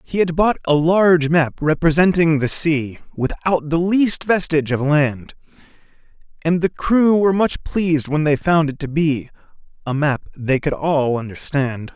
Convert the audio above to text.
He had bought a large map representing the sea, without the least vestige of land. And the crew were much pleased when they found it to be a map they could all understand.